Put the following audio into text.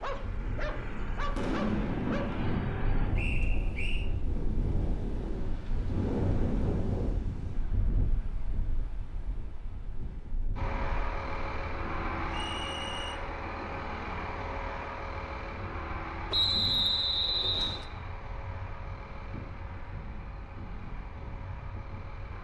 (no speech)